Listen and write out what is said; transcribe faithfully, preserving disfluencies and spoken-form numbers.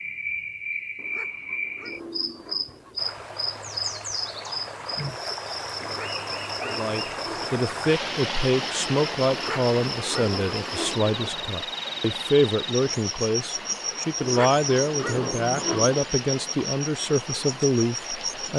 Light with a thick, opaque, smoke-like column ascended at the slightest touch. A favorite lurking place, she could lie there with her back right up against the undersurface of the leaf